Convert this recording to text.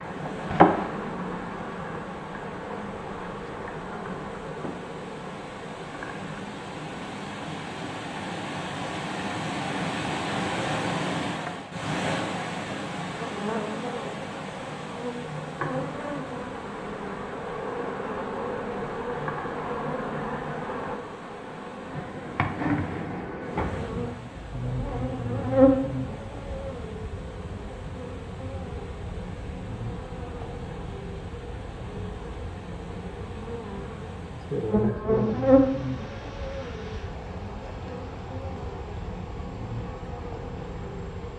(no speech)